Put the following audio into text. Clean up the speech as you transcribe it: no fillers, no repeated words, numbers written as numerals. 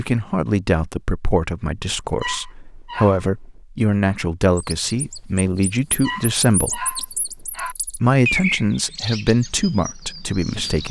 You can hardly doubt the purport of my discourse. However, your natural delicacy may lead you to dissemble. My attentions have been too marked to be mistaken.